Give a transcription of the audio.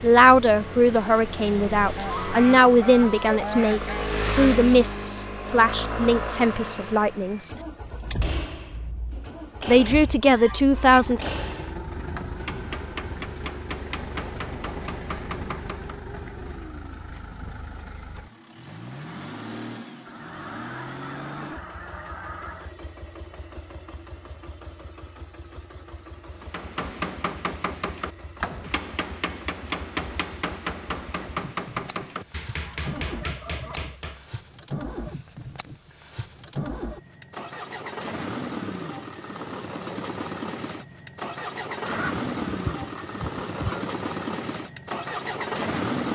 Louder grew the hurricane without, and now within began its mate. Through the mists flashed linked tempests of lightnings. They drew together 2,000...